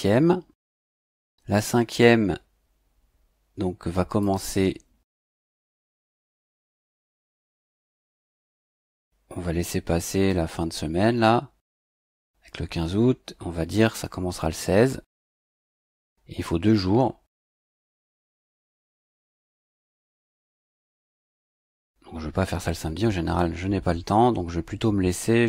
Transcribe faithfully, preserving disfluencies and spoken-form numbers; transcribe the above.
cinquième. La cinquième donc va commencer, on va laisser passer la fin de semaine là, avec le quinze août, on va dire ça commencera le seize, et il faut deux jours. Donc je ne vais pas faire ça le samedi, en général je n'ai pas le temps, donc je vais plutôt me laisser